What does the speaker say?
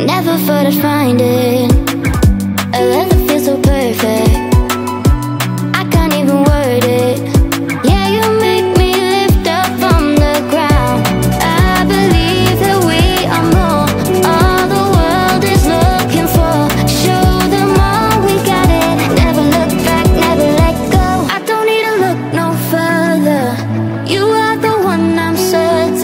Never thought I'd find it, a love that feels so perfect. I can't even word it. Yeah, you make me lift up from the ground. I believe that we are more, all the world is looking for. Show them all we got it. Never look back, never let go. I don't need to look no further. You are the one I'm certain.